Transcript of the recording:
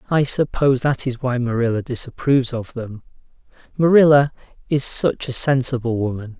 I suppose that is why Marilla disapproves of them. Marilla is such a sensible woman.